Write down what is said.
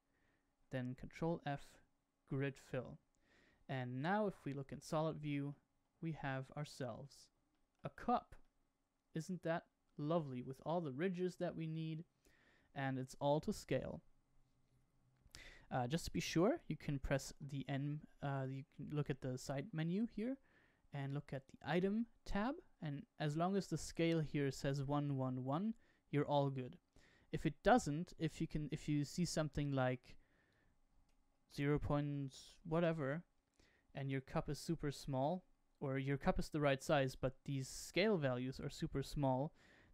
then Control F, Grid Fill. And now if we look in Solid View, we have ourselves a cup. Isn't that lovely, with all the ridges that we need? And it's all to scale. Just to be sure, you can press the N, you can look at the side menu here and look at the Item tab, and as long as the scale here says 111, you're all good. If it doesn't, if you see something like 0. whatever, and your cup is super small, or your cup is the right size, but these scale values are super small,